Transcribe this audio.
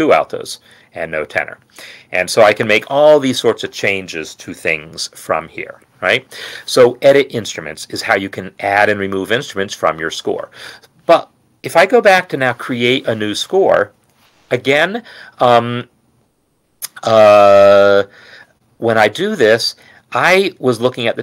2 altos and no tenor. And so I can make all these sorts of changes to things from here, right? So edit instruments is how you can add and remove instruments from your score. But if I go back to now create a new score, again, when I do this, I was looking at the